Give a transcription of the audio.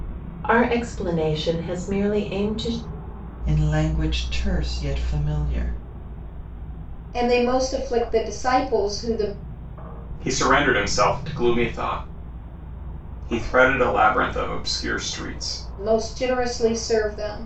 Our explanation has merely aimed to in language terse yet familiar. And they most afflict the disciples He surrendered himself to gloomy thought. He threaded a labyrinth of obscure streets. Most generously serve them.